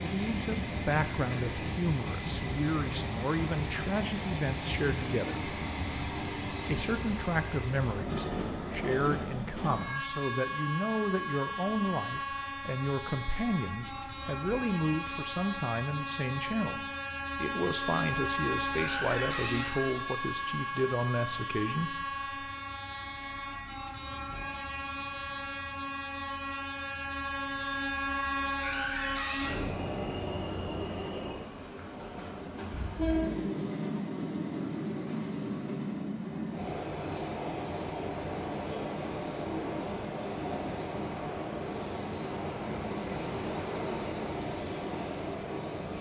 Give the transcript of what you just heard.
leaves a background of humorous, wearisome, or even tragic events shared together. A certain tract of memories shared in common so that you know that your own life and your companions have really moved for some time in the same channel. It was fine to see his face light up as he told what his chief did on this occasion.